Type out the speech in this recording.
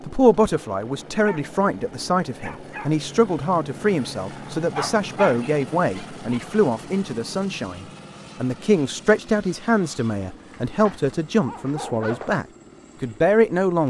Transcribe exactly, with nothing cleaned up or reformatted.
The poor butterfly was terribly frightened at the sight of him, and he struggled hard to free himself so that the sash bow gave way and he flew off into the sunshine. And the king stretched out his hands to Maia and helped her to jump from the swallow's back. Could bear it no longer.